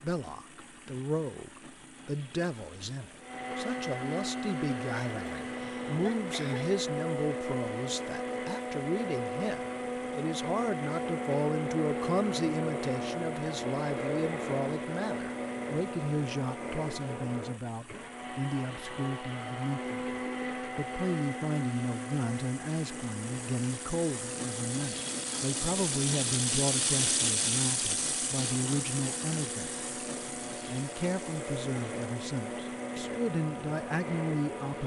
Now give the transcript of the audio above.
Belloc, the rogue, the devil is in it. Such a lusty beguiling moves in his nimble prose that after reading him, it is hard not to fall into a clumsy imitation of his lively and frolic manner. We can hear Jacques tossing things about in the obscurity of the meeting, but plainly finding no guns and as plainly getting cold as a minute. They probably had been brought across the Atlantic by the original emigrant and carefully preserved ever since. Stood in diagonally opposite